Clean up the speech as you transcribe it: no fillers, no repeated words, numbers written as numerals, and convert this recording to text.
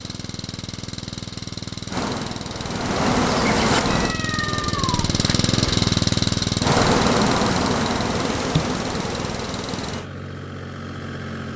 (no speech)